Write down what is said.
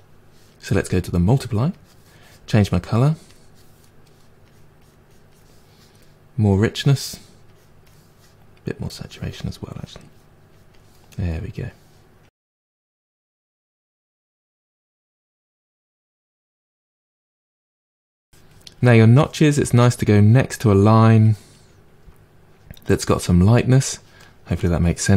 So let's go to the multiply, change my colour, more richness, a bit more saturation as well actually. There we go. Now your notches, it's nice to go next to a line that's got some lightness. Hopefully that makes sense.